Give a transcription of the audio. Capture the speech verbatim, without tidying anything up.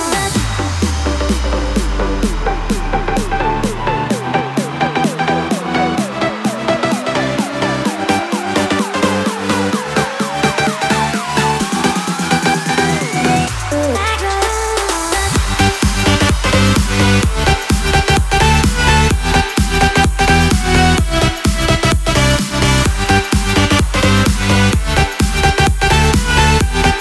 (no speech)